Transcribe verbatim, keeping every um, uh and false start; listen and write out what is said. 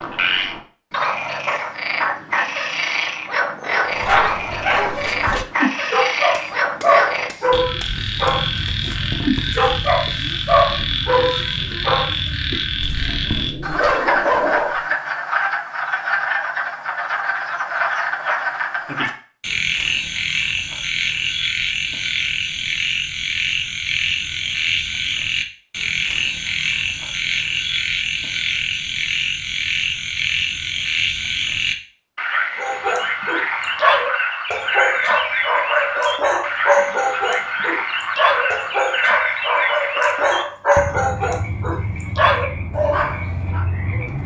(no speech)